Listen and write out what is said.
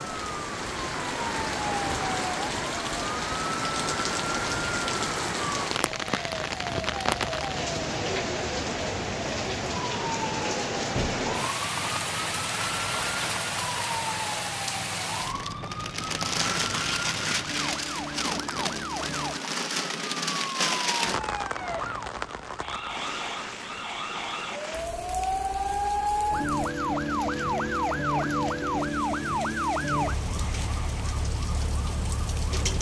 (no speech)